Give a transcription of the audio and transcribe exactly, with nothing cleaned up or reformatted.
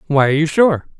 Why are you sure?